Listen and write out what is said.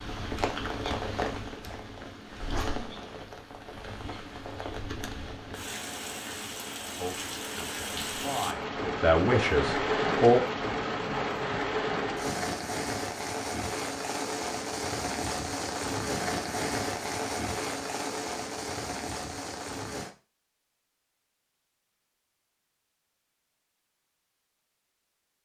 Their wishes, or